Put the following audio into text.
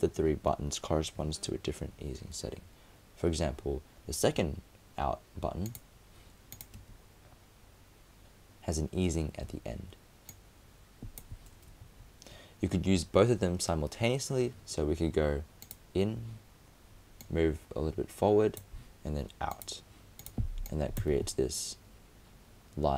the 3 buttons corresponds to a different easing setting. For example, the second out button has an easing at the end. You could use both of them simultaneously, so we could go in, move a little bit forward, and then out. And that creates this line